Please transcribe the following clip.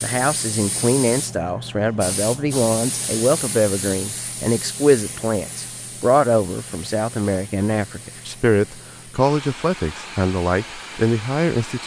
The house is in Queen Anne style, surrounded by velvety lawns, a wealth of evergreen, and exquisite plants, brought over from South America and Africa. Spirit, college athletics, and the like in the higher institutions